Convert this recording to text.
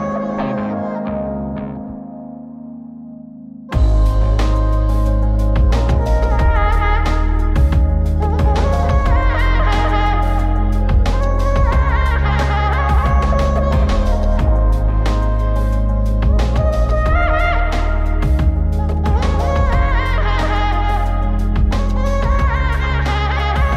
(no speech)